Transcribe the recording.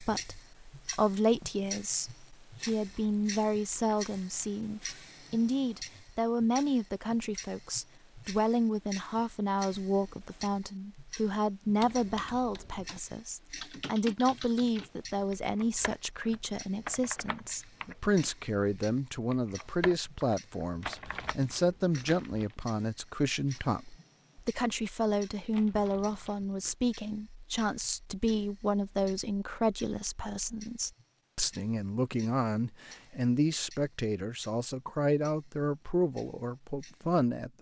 but of late years he had been very seldom seen. Indeed, there were many of the country folks dwelling within half an hour's walk of the fountain who had never beheld Pegasus, and did not believe that there was any such creature in existence. The prince carried them to one of the prettiest platforms, and set them gently upon its cushioned top. The country fellow to whom Bellerophon was speaking chanced to be one of those incredulous persons. Listening and looking on, and these spectators also cried out their approval or poked fun at the